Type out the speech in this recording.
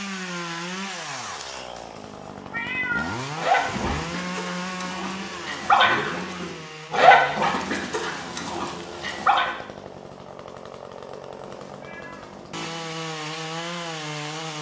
(no speech)